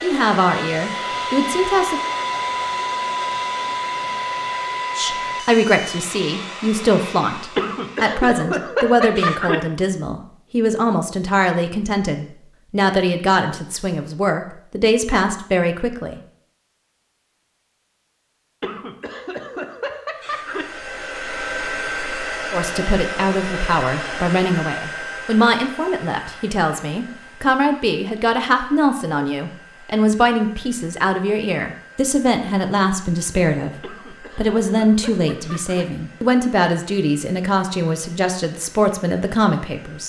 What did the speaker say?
We have our ear. It would seem to have I regret to see you still flaunt. At present, the weather being cold and dismal, he was almost entirely contented. Now that he had got into the swing of his work, the days passed very quickly. Forced to put it out of her power by running away. When my informant left, he tells me, Comrade B had got a half Nelson on you, and was biting pieces out of your ear. This event had at last been despaired of, but it was then too late to be saving. He went about his duties in a costume which suggested the sportsman of the comic papers.